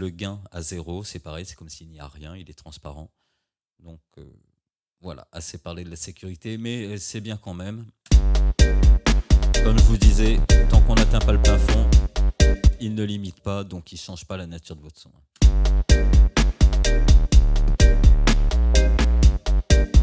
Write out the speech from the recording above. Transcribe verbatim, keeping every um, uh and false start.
le gain à zéro, c'est pareil, c'est comme s'il n'y a rien, il est transparent. Donc euh, voilà, assez parlé de la sécurité, mais c'est bien quand même. Comme je vous disais, tant qu'on n'atteint pas le plafond, il ne limite pas, donc il ne change pas la nature de votre son.